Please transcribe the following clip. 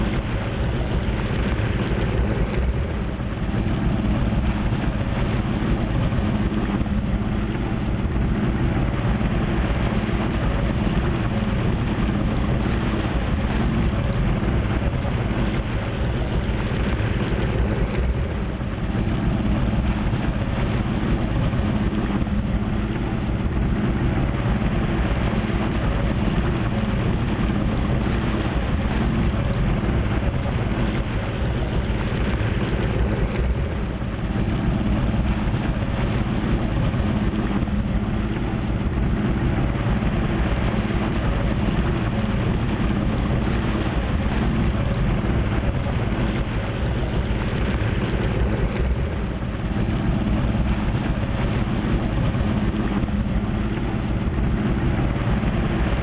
(no speech)